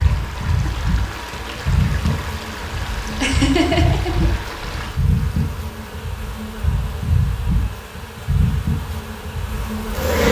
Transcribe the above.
(no speech)